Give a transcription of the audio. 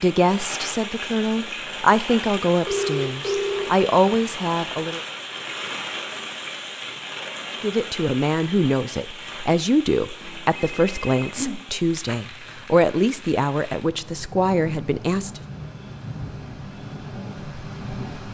"De Guest," said the Colonel, "I think I'll go upstairs. I always have a little give it to a man who knows it, as you do, at the first glance, Tuesday, or at least the hour at which the Squire had been asked